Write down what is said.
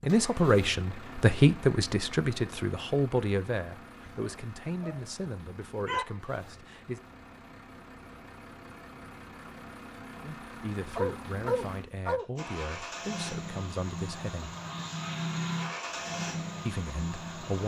In this operation, the heat that was distributed through the whole body of air that was contained in the cylinder before it was compressed is either through rarefied air or the earth also comes under this heading. Receiving end,